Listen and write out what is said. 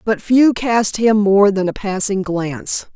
but few cast him more than a passing glance.